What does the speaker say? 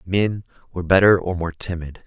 Men were better or more timid.